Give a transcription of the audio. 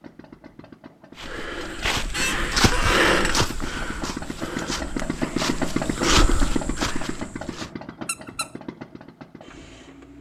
(no speech)